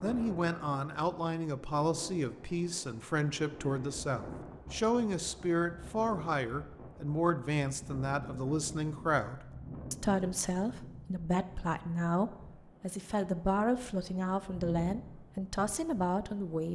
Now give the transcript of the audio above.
Then he went on outlining a policy of peace and friendship toward the South, showing a spirit far higher and more advanced than that of the listening crowd. He thought himself in a bad plight now, as he felt the barrel floating out from the land and tossing about on the waves.